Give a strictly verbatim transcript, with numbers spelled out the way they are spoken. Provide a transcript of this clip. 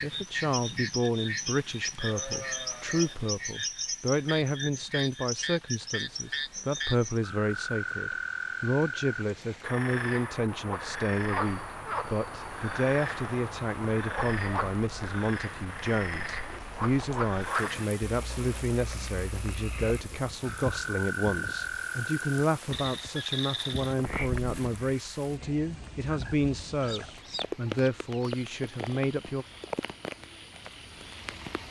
If a child be born in British purple, true purple, though it may have been stained by circumstances, that purple is very sacred. Lord Giblet had come with the intention of staying a week, but, the day after the attack made upon him by Missus Montague Jones, news arrived which made it absolutely necessary that he should go to Castle Gosling at once. And you can laugh about such a matter when I am pouring out my very soul to you? It has been so, and therefore you should have made up your